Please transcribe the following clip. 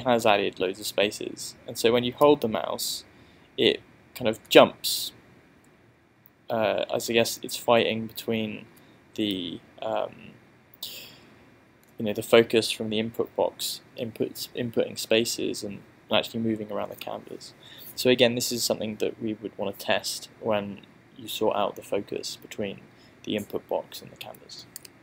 has added loads of spaces, and so when you hold the mouse it kind of jumps as I guess it's fighting between the the focus from the input box inputting spaces and actually moving around the canvas. So again, this is something that we would want to test when you sort out the focus between the input box and the canvas.